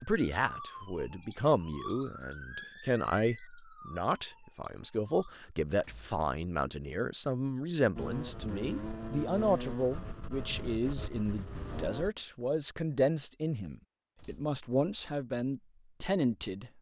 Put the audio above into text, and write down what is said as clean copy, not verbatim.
The pretty hat would become you, and can I not, if I am skillful, give that fine mountaineer some resemblance to me?" The unutterable which is in the desert was condensed in him. It must once have been tenanted